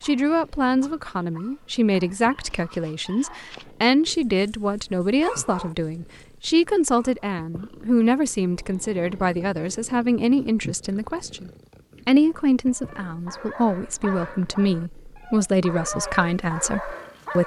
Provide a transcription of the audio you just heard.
She drew up plans of economy, she made exact calculations, and she did what nobody else thought of doing. She consulted Anne, who never seemed considered by the others as having any interest in the question. "Any acquaintance of Anne's will always be welcome to me," was Lady Russell's kind answer.